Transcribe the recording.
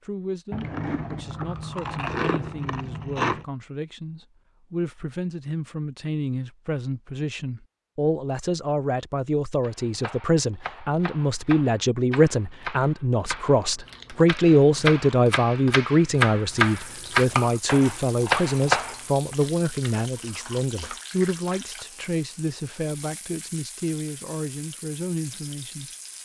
true wisdom, which is not certain of anything in this world of contradictions, would have prevented him from attaining his present position. All letters are read by the authorities of the prison, and must be legibly written, and not crossed. Greatly also did I value the greeting I received, with my 2 fellow prisoners, from the working men of East London. He would have liked to trace this affair back to its mysterious origins for his own information.